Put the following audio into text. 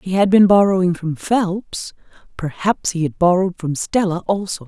He had been borrowing from Phelps. Perhaps he had borrowed from Stella also.